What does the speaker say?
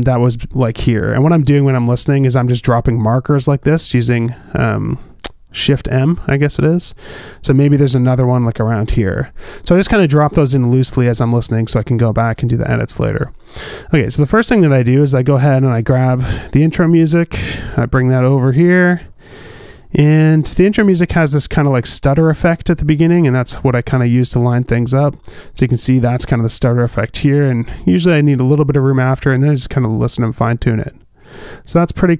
that was like here. And what I'm doing when I'm listening is I'm just dropping markers like this using Shift M, I guess it is. So maybe there's another one like around here. So I just kind of drop those in loosely as I'm listening so I can go back and do the edits later. Okay, so the first thing that I do is I go ahead and I grab the intro music, I bring that over here, and the intro music has this kind of like stutter effect at the beginning, and that's what I kind of use to line things up. So you can see that's kind of the stutter effect here, and usually I need a little bit of room after, and then I just kind of listen and fine tune it. So that's pretty